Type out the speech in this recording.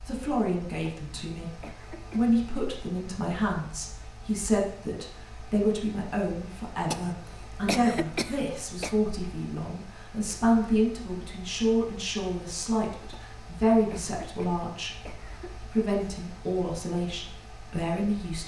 Sir Florian gave them to me. When he put them into my hands, he said that they were to be my own forever and ever. This was 40 feet long and spanned the interval between shore and shore with a slight but very perceptible arch, preventing all oscillation. Bearing the use